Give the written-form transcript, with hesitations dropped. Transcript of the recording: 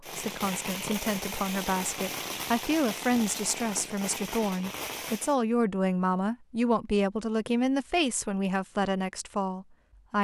said Constance, intent upon her basket. "I feel a friend's distress for Mr. Thorne." "It's all your doing, mamma. You won't be able to look him in the face when we have Fleda next fall."